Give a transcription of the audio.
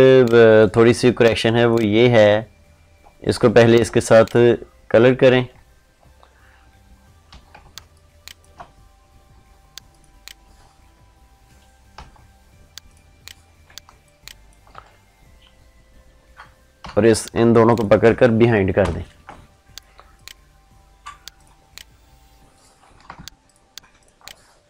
थोड़ी सी करेक्शन है वो ये है, इसको पहले इसके साथ कलर करें। और इन दोनों को पकड़कर बिहाइंड कर दें।